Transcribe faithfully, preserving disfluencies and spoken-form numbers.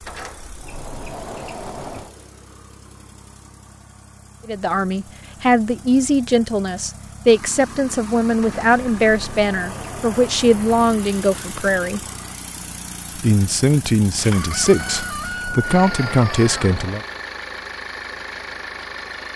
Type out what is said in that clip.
The Army had the easy gentleness, the acceptance of women without embarrassed banner, for which she had longed in Gopher Prairie. In seventeen seventy-six, the Count and Countess came to London.